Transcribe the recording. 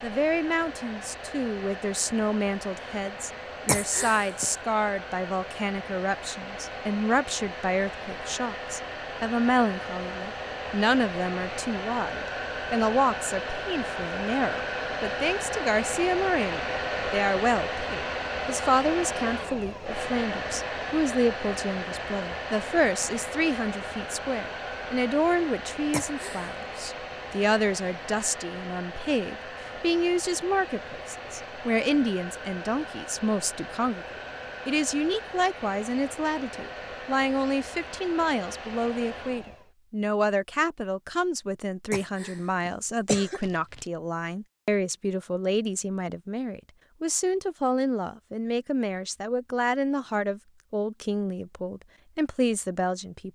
The very mountains, too, with their snow-mantled heads, and their sides scarred by volcanic eruptions and ruptured by earthquake shocks, have a melancholy look. None of them are too wide, and the walks are painfully narrow. But thanks to Garcia Moreno, they are well paved. His father was Count Philippe of Flanders, who is Leopold's youngest brother. The first is 300 feet square, and adorned with trees and flowers. The others are dusty and unpaved, being used as marketplaces, where Indians and donkeys most do congregate. It is unique likewise in its latitude, lying only 15 miles below the equator. No other capital comes within 300 miles of the equinoctial line. Various beautiful ladies he might have married was soon to fall in love and make a marriage that would gladden the heart of old King Leopold and please the Belgian people.